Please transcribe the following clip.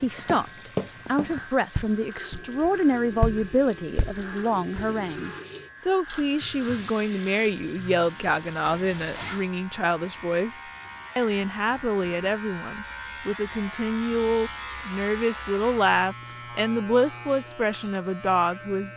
He stopped, out of breath from the extraordinary volubility of his long harangue. "So pleased she was going to marry you," yelled Kaganov in a ringing childish voice, quietly and happily at everyone, with a continual nervous little laugh, and the blissful expression of a dog who has